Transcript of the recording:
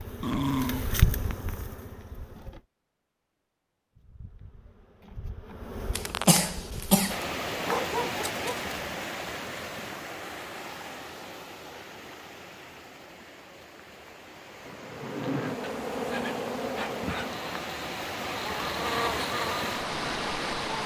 (no speech)